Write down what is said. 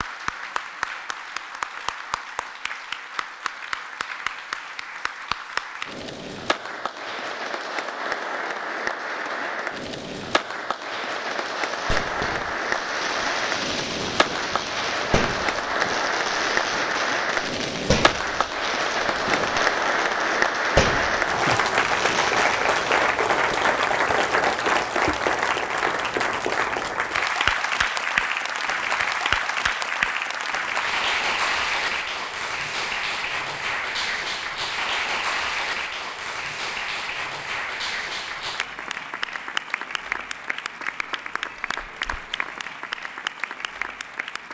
(no speech)